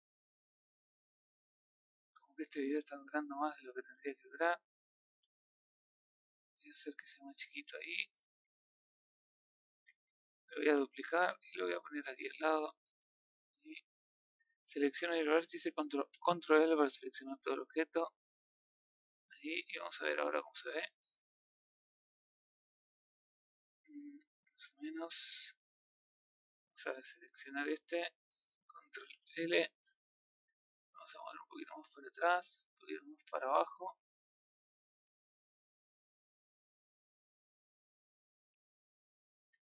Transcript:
Como que este video está durando más de lo que tendría que durar. Voy a hacer que sea más chiquito ahí. Lo voy a duplicar y lo voy a poner aquí al lado. Y selecciono el vértice, control L para seleccionar todo el objeto. Ahí, y vamos a ver ahora cómo se ve. Más o menos. Vamos a seleccionar este. Control L. Vamos a mover un poquito más para atrás, un poquito más para abajo.